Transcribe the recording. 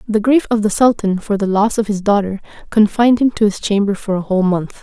The grief of the Sultan for the loss of his daughter confined him to his chamber for a whole month.